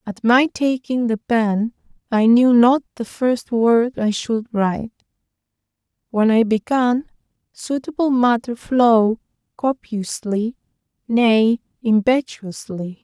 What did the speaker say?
At my taking the pen, I knew not the first word I should write. When I began, suitable matter flowed copiously, nay, impetuously.